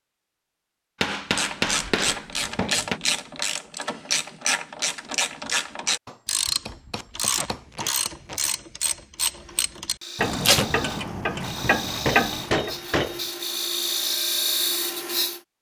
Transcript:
(no speech)